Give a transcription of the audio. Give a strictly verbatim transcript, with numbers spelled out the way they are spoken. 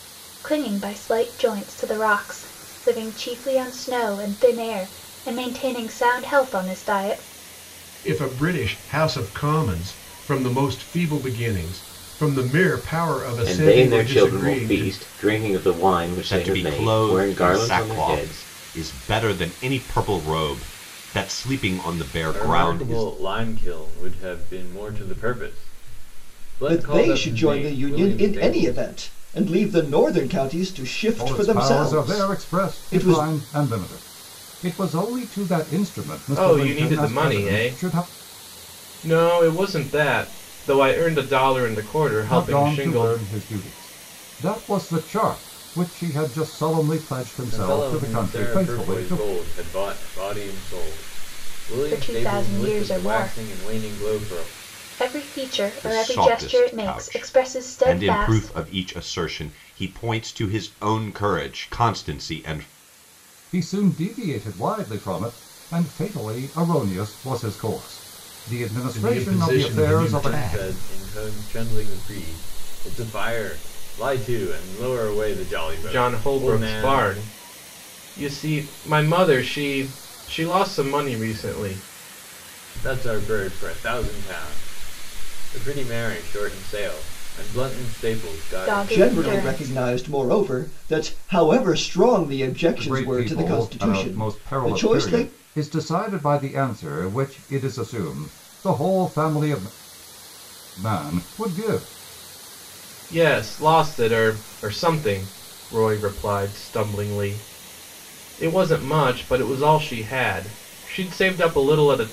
clinging by slight joints to the rocks, living chiefly on snow and thin air, and maintaining sound health on this diet. If a British House of Commons, from the most feeble beginnings, from the mere power of assenting, and they and their children will feast, drinking of the wine which they have made, wearing garlands on their heads, is better than any purple robe, that sleeping on the bare a ground is... A lime kiln would have been more to the purpose. But they should join the Union in any event, and leave the northern counties to shift for themselves. Powers are there expressed, defined, and limited. It was only to that instrument Mister Oh, Lincoln you needed the money, eh? No, it wasn't that, though I earned a dollar and a quarter helping Shingle... To learn his duties. That was the chart which he had just solemnly pledged himself to the country faithfully to... Gold had bought body and soul. William for two thousand years or more. And waning glow every feature or every gesture it makes couch. expresses steadfast... And in proof of each assertion, he points to his own courage, constancy, and... He soon deviated widely from it, and fatally erroneous was his course. The administration of the affairs of an act. In trembling the creed, it's a fire. Lie to and lower away the jolly boat. John Holbrook's barn. You see, my mother, she she lost some money recently. That's our bird for a thousand pounds. The pretty Mary shortened sail, and Blunt and Staples got it. Generally recognized, moreover, that however strong the objections the were to the Constitution, most the choice they is decided by the answer which it is assumed the whole family of man would give. Yes, lost it, or, or something, Roy replied stumblingly. It wasn't much, but it was all she had. She'd saved up a little at a